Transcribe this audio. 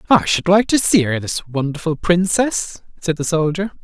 "I should like to see her, this wonderful princess," said the soldier.